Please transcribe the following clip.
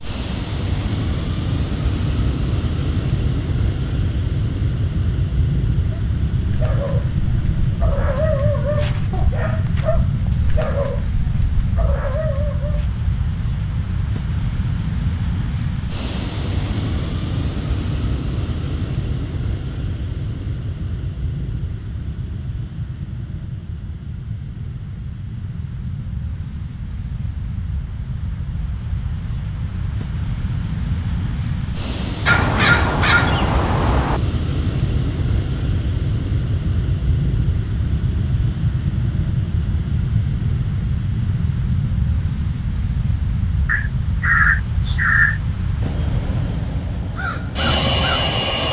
(no speech)